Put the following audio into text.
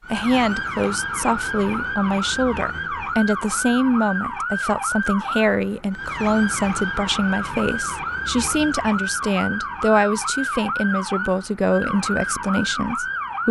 A hand closed softly on my shoulder, and at the same moment I felt something hairy and cologne-scented brushing my face. She seemed to understand, though I was too faint and miserable to go into explanations.